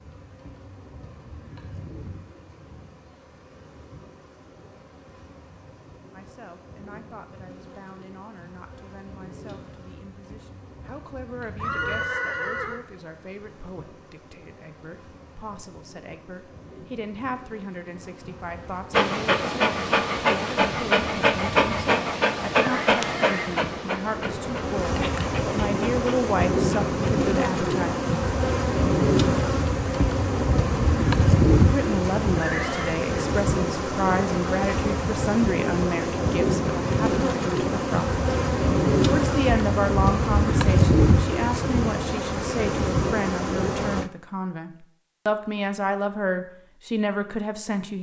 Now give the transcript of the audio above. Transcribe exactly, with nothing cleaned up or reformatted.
myself, and I thought that I was bound in honor not to lend myself to the imposition. "How clever of you to guess that Wordsworth is our favorite poet," dictated Egbert. "Possible," said Egbert. He didn't have three hundred sixty-five thoughts a day. He wanted a poet and came to himself. I could not touch anything. My heart was too full. But my dear little wife supped with a good appetite. "You've written eleven letters today, expressing surprise and gratitude for sundry unmerited gifts, but I haven't written to the prophet." Towards the end of our long conversation she asked me what she should say to her friend on her return to the convent. "If she loved me as I love her, she never could have sent you